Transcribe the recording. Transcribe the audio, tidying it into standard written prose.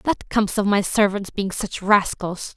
That comes of my servants being such rascals.